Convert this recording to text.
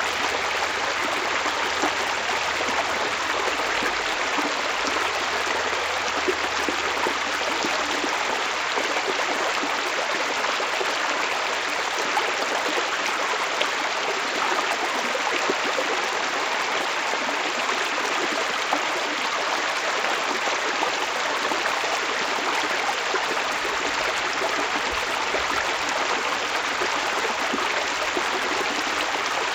(no speech)